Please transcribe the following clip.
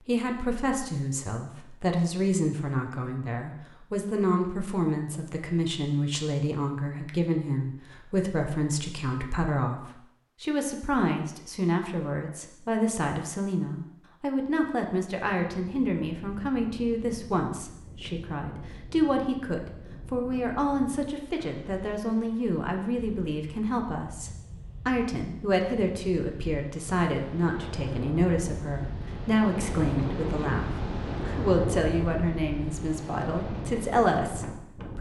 He had professed to himself that his reason for not going there was the non-performance of the commission which Lady Ongar had given him with reference to Count Pateroff. She was surprised, soon afterwards, by the sight of Selina. "I would not let Mr. Ireton hinder me from coming to you this once," she cried, "do what he could, for we are all in such a fidget that there's only you I really believe can help us." Ireton, who had hitherto appeared decided not to take any notice of her, now exclaimed with a laugh, "I will tell you what her name is, Miss Bottle. 'Tis Ellis."